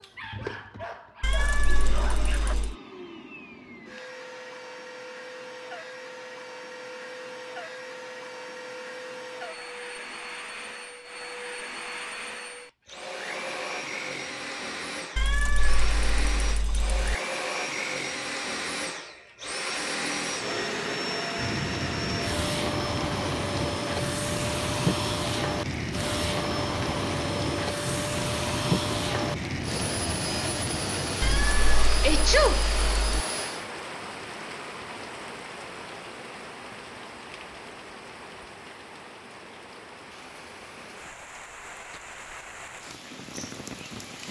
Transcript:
(no speech)